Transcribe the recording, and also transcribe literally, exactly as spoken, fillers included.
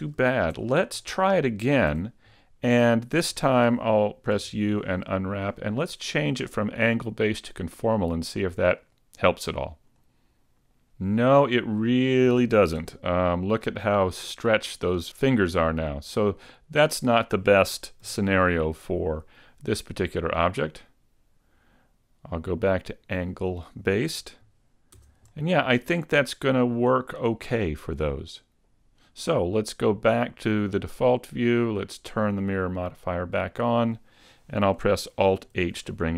Too bad. Let's try it again. And this time I'll press U and unwrap. And let's change it from angle base to conformal and see if that helps at all. No, it really doesn't. Um, look at how stretched those fingers are now. So that's not the best scenario for this particular object. I'll go back to angle based. And yeah, I think that's going to work okay for those. So let's go back to the default view. Let's turn the mirror modifier back on. And I'll press Alt H to bring